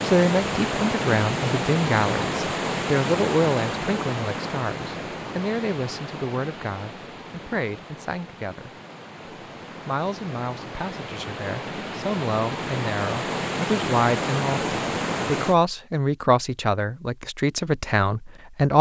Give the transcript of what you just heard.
So they met deep underground in the dim galleries, their little oil lamps twinkling like stars, and there they listened to the word of God, and prayed and sang together. Miles and miles of passages are there, some low and narrow, others wide and lofty. They cross and recross each other like the streets of a town, and